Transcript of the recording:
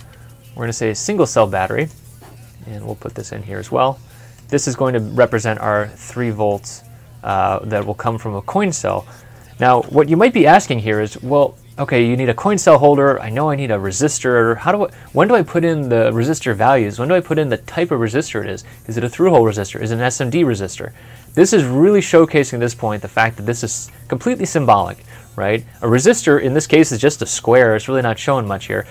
We're going to say single cell battery, and we'll put this in here as well. This is going to represent our 3 volts that will come from a coin cell. Now, what you might be asking here is, well, okay, you need a coin cell holder. I know I need a resistor. When do I put in the resistor values? When do I put in the type of resistor it is? Is it a through-hole resistor? Is it an SMD resistor? This is really showcasing at this point the fact that this is completely symbolic, right? A resistor, in this case, is just a square. It's really not showing much here.